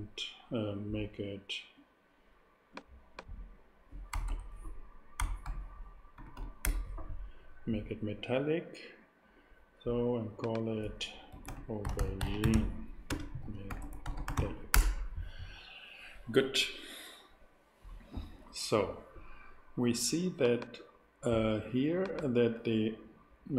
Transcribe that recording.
make it metallic, so, and call it aubergine metallic. Good. So we see that here that the